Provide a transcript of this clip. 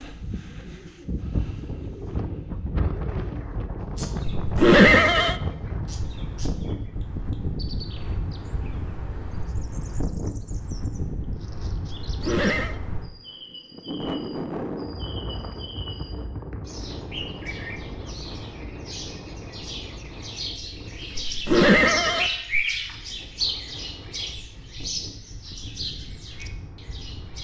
(no speech)